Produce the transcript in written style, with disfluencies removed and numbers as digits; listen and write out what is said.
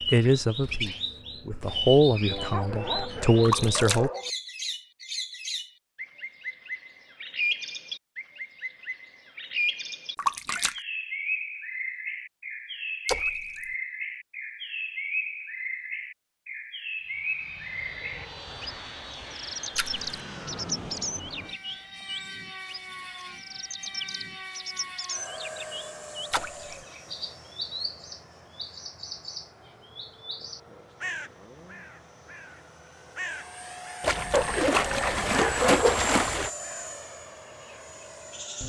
It is of a piece with the whole of your conduct towards Mr. Hope.